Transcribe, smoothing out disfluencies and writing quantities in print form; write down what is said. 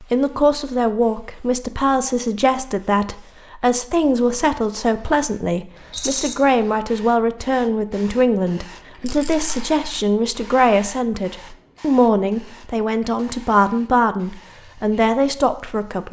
In the course of their walk Mr. Palliser suggested that, as things were settled so pleasantly, Mr. Grey might as well return with them to England, and to this suggestion Mr. Grey assented. In the morning they went on to Baden-Baden, and there they stopped for a couple